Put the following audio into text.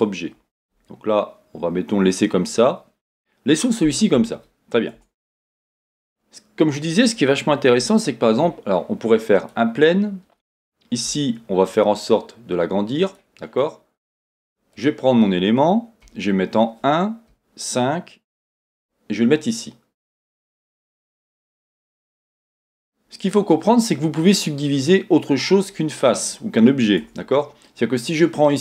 objet. Donc là, on va, mettons, le laisser comme ça. Laissons celui-ci comme ça. Très bien. Comme je disais, ce qui est vachement intéressant, c'est que par exemple, alors on pourrait faire un plane. Ici, on va faire en sorte de l'agrandir. D'accord? Je vais prendre mon élément. Je vais le mettre en 1, 5. Et je vais le mettre ici. Ce qu'il faut comprendre, c'est que vous pouvez subdiviser autre chose qu'une face ou qu'un objet. D'accord? C'est-à-dire que si je prends ici